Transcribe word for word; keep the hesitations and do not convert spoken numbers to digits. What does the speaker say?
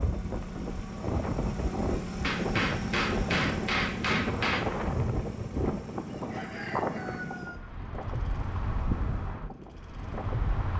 (no speech)